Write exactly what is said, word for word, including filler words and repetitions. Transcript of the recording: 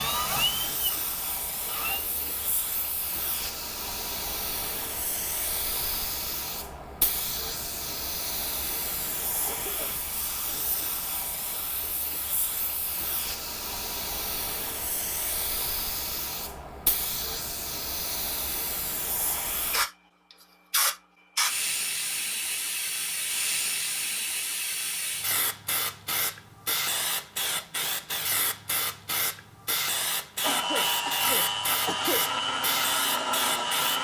(no speech)